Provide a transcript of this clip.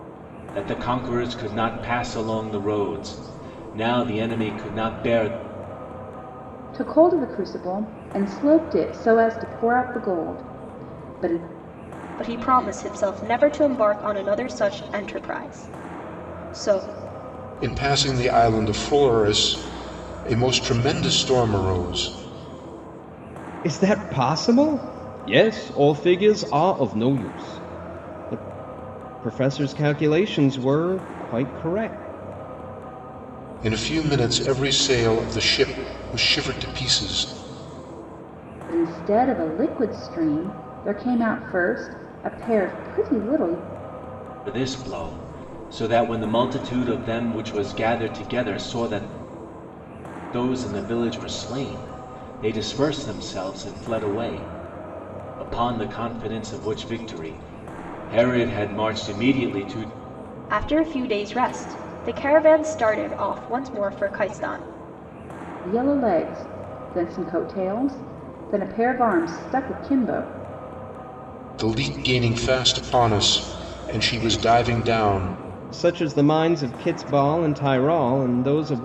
that the conquerors could not pass along the roads. Now the enemy could not bear. Took hold of the crucible and sloped it so as to pour out the gold. But he promised himself never to embark on another such enterprise. So, in passing the island of Flores, a most tremendous storm arose. Is that possible? Yes, all figures are of no use. The professor's calculations were quite correct. In a few minutes, every sail of the ship was shivered to pieces. Instead of a liquid stream, there came out first a pair of pretty little for this blow, so that when the multitude of them which was gathered together saw that those in the village were slain, they dispersed themselves and fled away. Upon the confidence of which victory, Herod had marched immediately to... After a few days' rest, the caravan started off once more for Khaistan. Yellow legs, then some coattails, then a pair of arms stuck akimbo. The leak gaining fast upon us, and she was diving down. Such as the minds of Kitzbühel and Tyrol, and those of